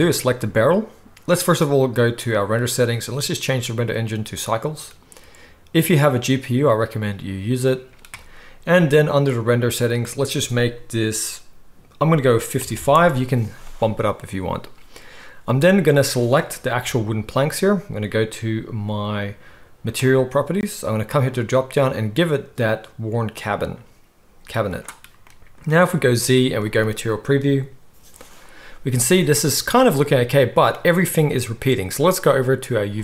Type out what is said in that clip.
Do is select the barrel. Let's first of all go to our render settings and let's just change the render engine to cycles. If you have a GPU, I recommend you use it. And then under the render settings, let's just make this, I'm gonna go 55. You can bump it up if you want. I'm then gonna select the actual wooden planks here. I'm gonna go to my material properties. I'm gonna come here to the drop down and give it that worn cabinet. Now if we go Z and we go material preview, we can see this is kind of looking okay, but everything is repeating. So let's go over to our UV